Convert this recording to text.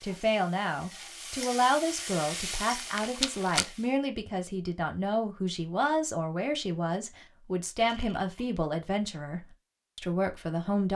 To fail now, to allow this girl to pass out of his life merely because he did not know who she was or where she was, would stamp him a feeble adventurer. To work for the Home